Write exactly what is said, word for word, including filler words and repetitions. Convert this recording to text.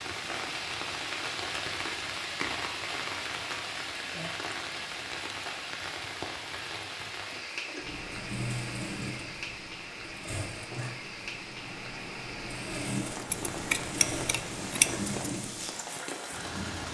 (no speech)